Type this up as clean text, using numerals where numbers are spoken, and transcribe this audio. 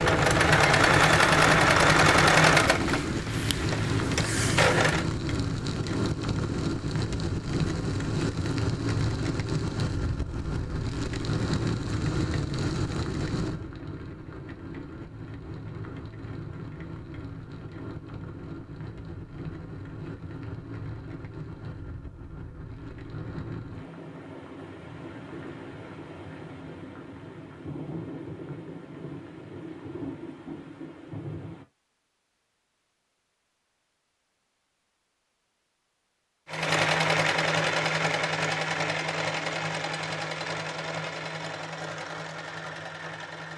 (no speech)